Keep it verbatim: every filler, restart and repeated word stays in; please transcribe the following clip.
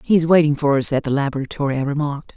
He's waiting for us at the laboratory, I remarked.